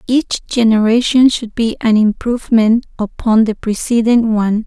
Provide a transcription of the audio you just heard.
Each generation should be an improvement upon the preceding one.